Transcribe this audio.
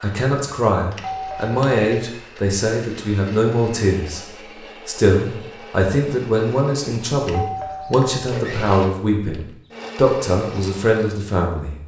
I cannot cry. At my age, they say that we have no more tears. Still, I think that when one is in trouble, one should have the power of weeping. Doctor was a friend of the family.